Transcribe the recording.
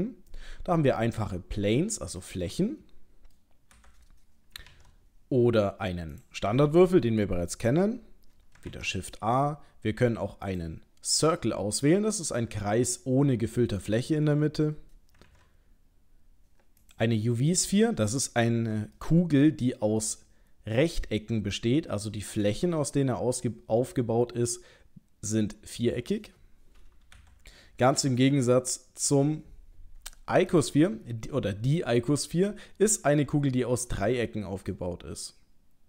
Da haben wir einfache Planes, also Flächen. Oder einen Standardwürfel, den wir bereits kennen. Wieder Shift A. Wir können auch einen Circle auswählen. Das ist ein Kreis ohne gefüllter Fläche in der Mitte. Eine UV-Sphere, das ist eine Kugel, die aus Rechtecken besteht. Also die Flächen, aus denen er aufgebaut ist, sind viereckig. Ganz im Gegensatz zum Icosphere, oder die Icosphere, ist eine Kugel, die aus Dreiecken aufgebaut ist.